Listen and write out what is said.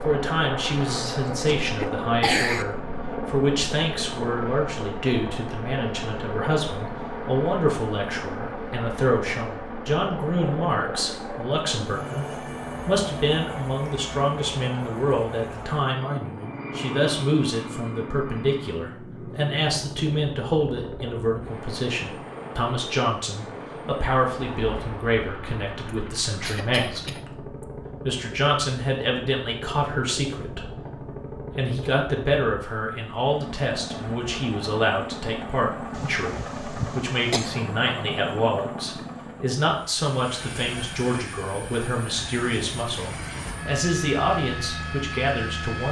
For a time, she was a sensation of the highest order, for which thanks were largely due to the management of her husband, a wonderful lecturer and a thorough showman. John Grun Marx, a Luxembourger, must have been among the strongest men in the world at the time I knew him. She thus moves it from the perpendicular, and asks the two men to hold it in a vertical position. Thomas Johnson, a powerfully built engraver connected with the Century magazine. Mr. Johnson had evidently caught her secret, and he got the better of her in all the tests in which he was allowed to take part. True, which may be seen nightly at Wallack's, is not so much the famous Georgia girl with her mysterious muscle, as is the audience which gathers to one